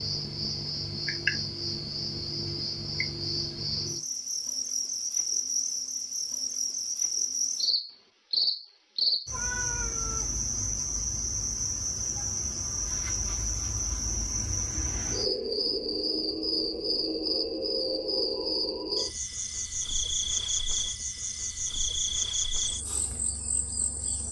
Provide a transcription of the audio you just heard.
(no speech)